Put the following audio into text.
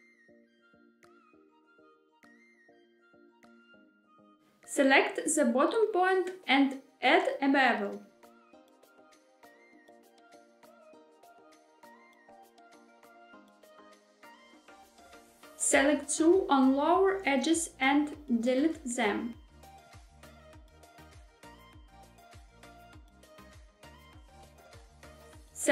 Select the bottom point and add a bevel. Select two on lower edges and delete them.